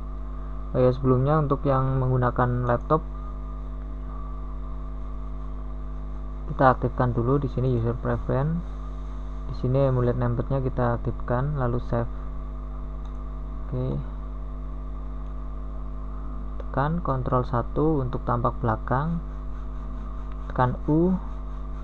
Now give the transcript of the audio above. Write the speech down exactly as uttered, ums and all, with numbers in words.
Oh ya, sebelumnya untuk yang menggunakan laptop kita aktifkan dulu di sini user preference. Di sini emulate namepadnya kita aktifkan, lalu save. Oke, tekan kontrol satu untuk tampak belakang, tekan U